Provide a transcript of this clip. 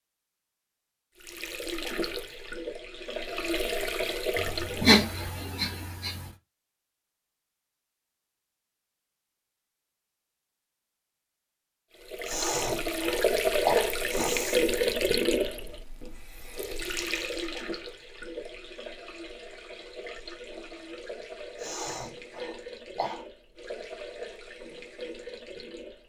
(no speech)